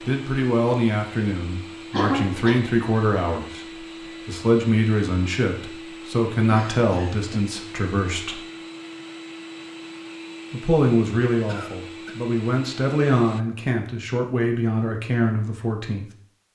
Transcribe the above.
Did pretty well in the afternoon, marching 3 3/4 hours. The sledge meter is unshipped, so it cannot tell distance traversed. The pulling was really awful, but we went steadily on and camped a short way beyond our cairn of the 14th.